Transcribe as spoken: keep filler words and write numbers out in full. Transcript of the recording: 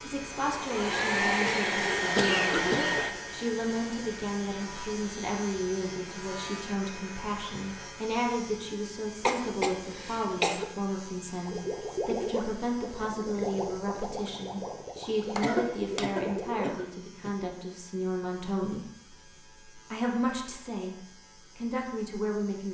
His expostulation aroused her considerable. She lamented again that imprudence had ever yielded to what she termed compassion, and added that she was so sensible of the folly of the former consent, that to prevent the possibility of a repetition, she had committed the affair entirely to the conduct of Signor Montoni. I have much to say. Conduct me to where we may